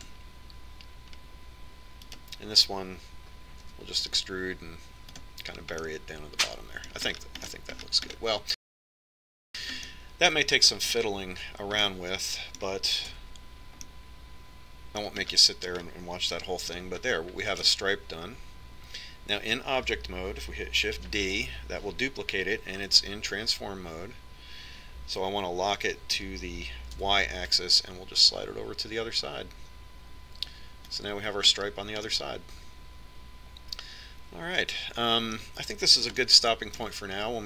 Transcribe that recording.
And this one we'll just extrude and kind of bury it down at the bottom there. I think that looks good. Well, that may take some fiddling around with, but I won't make you sit there and watch that whole thing. But there, we have a stripe done. Now in object mode, if we hit Shift D, that will duplicate it, and it's in transform mode. So I want to lock it to the Y axis, and we'll just slide it over to the other side. So now we have our stripe on the other side. Alright, I think this is a good stopping point for now.